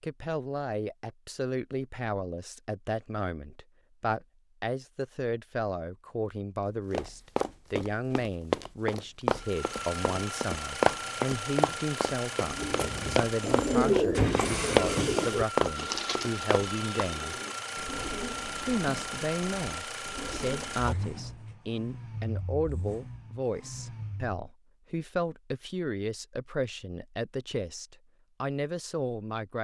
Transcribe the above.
Capel lay absolutely powerless at that moment, but as the third fellow caught him by the wrist, the young man wrenched his head on one side and heaved himself up so that he partially dislodged the ruffian who held him down. "He must have been mad," said Artis in an audible voice. Capel, who felt a furious oppression at the chest. "I never saw my great